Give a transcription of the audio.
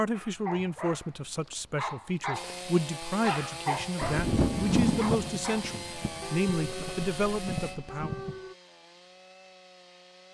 Artificial reinforcement of such special features would deprive education of that which is the most essential, namely the development of the power.